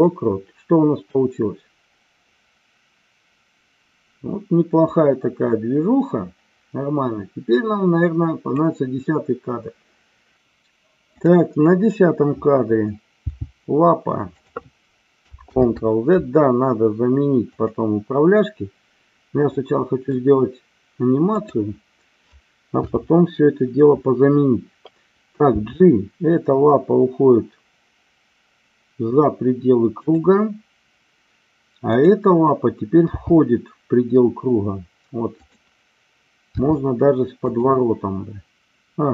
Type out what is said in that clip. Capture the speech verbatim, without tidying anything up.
Округ. Что у нас получилось? Вот неплохая такая движуха. Нормально. Теперь нам, наверное, понадобится десятый кадр. Так, на десятом кадре лапа контрол зет. Да, надо заменить потом управляшки. Я сначала хочу сделать анимацию, а потом все это дело позаменить. Так, G. Эта лапа уходит за пределы круга. А эта лапа теперь входит в предел круга. Вот. Можно даже с подворотом.